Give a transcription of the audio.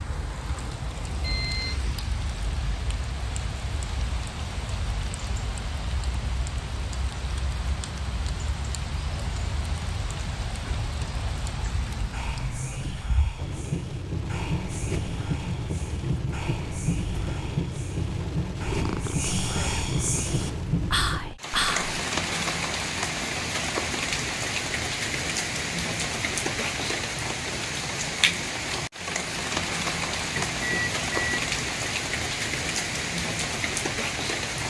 (no speech)